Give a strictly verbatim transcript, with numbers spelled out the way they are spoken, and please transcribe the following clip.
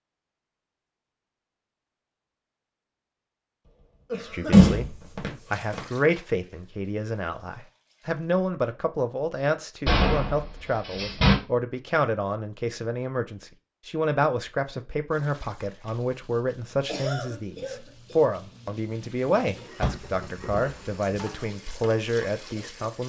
Previously, I have great faith in Katie as an ally. I have no one but a couple of old aunts too feeble in health to travel with, or to be counted on in case of any emergency. She went about with scraps of paper in her pocket, on which were written such things as these. Forum. How long do you mean to be away? Asked Doctor Carr, divided between pleasure at these compliments